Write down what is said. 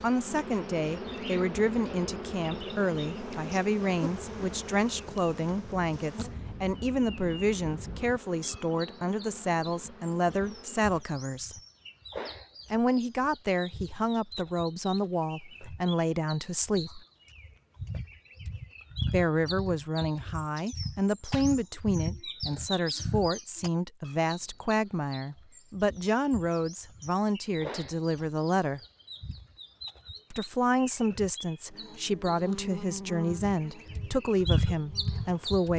On the second day, they were driven into camp early by heavy rains, which drenched clothing, blankets, and even the provisions carefully stored under the saddles and leather saddle covers. And when he got there, he hung up the robes on the wall and lay down to sleep. Bear River was running high, and the plain between it and Sutter's Fort seemed a vast quagmire. But John Rhodes volunteered to deliver the letter. After flying some distance, she brought him to his journey's end, took leave of him, and flew away